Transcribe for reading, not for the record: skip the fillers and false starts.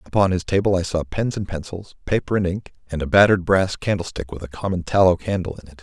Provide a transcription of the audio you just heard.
Upon his table I saw pens and pencils, paper and ink, and a battered brass candlestick with a common tallow candle in it.